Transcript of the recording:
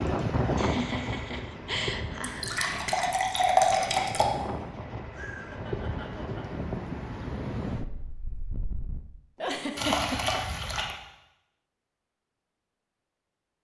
(no speech)